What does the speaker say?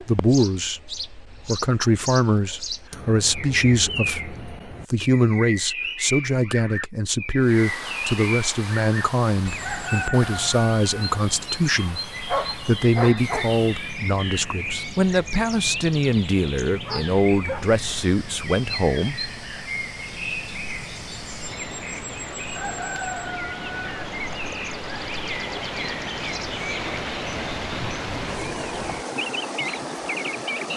The Boers, or country farmers, are a species of the human race so gigantic and superior to the rest of mankind in point of size and constitution that they may be called nondescripts. When the Palestinian dealer in old dress suits went home,